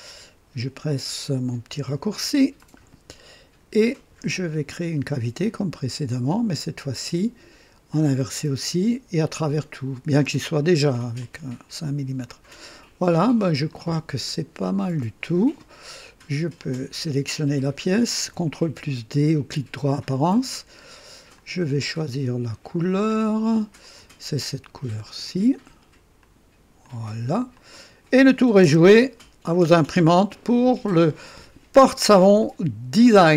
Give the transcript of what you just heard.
Je presse mon petit raccourci et je vais créer une cavité comme précédemment, mais cette fois-ci en inversé aussi et à travers tout, bien que j'y sois déjà avec 5 mm. Voilà, ben je crois que c'est pas mal du tout. Je peux sélectionner la pièce, CTRL+D ou clic droit apparence. Je vais choisir la couleur, c'est cette couleur-ci. Voilà. Et le tour est joué à vos imprimantes pour le porte-savon design.